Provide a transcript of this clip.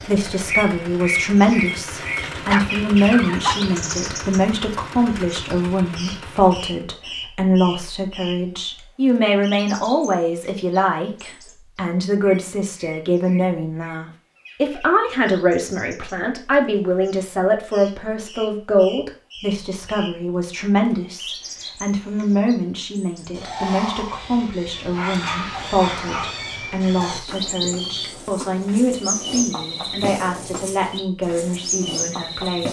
This discovery was tremendous, and from the moment she made it, the most accomplished of women faltered and lost her courage. "You may remain always, if you like." And the good sister gave a knowing laugh. "If I had a rosemary plant, I'd be willing to sell it for a purse full of gold." This discovery was tremendous, and from the moment she made it, the most accomplished of women faltered and lost her courage. Of course, I knew it must be you, and I asked her to let me go and receive you in her place.